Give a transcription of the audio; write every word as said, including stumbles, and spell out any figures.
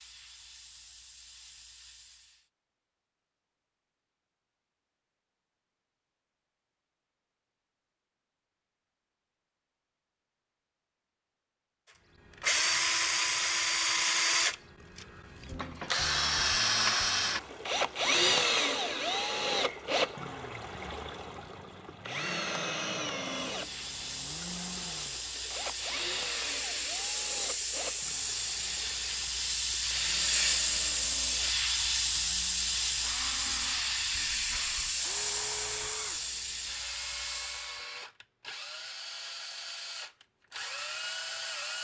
(no speech)